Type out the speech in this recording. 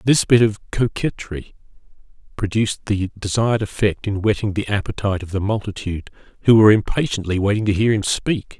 This bit of coquetry produced the desired effect in whetting the appetite of the multitude, who were impatiently waiting to hear him speak.